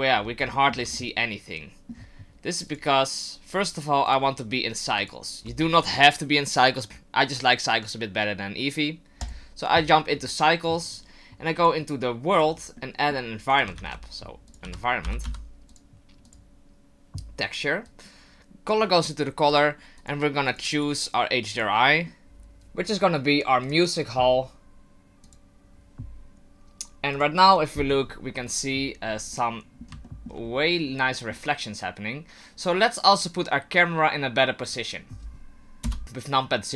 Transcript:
yeah, we can hardly see anything. This is because, first of all, I want to be in cycles. You do not have to be in cycles. I just like cycles a bit better than Eevee. So I jump into cycles and I go into the world and add an environment map. So environment, texture, color goes into the color, and we're gonna choose our HDRI, which is gonna be our music hall. And right now, if we look, we can see some way nice reflections happening. So let's also put our camera in a better position with numpad 0.